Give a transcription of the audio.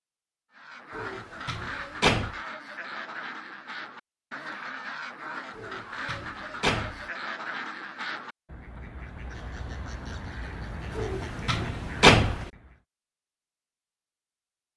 (no speech)